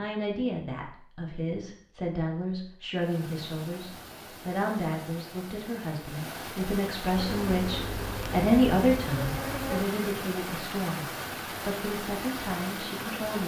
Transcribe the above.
"Fine idea, that, of his," said Danglars, shrugging his shoulders. Madame Danglars looked at her husband with an expression which, at any other time, would have indicated a storm, but for the second time she controlled